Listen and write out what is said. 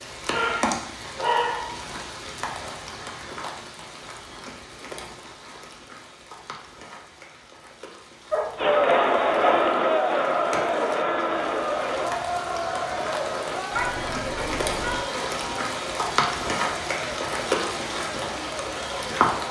(no speech)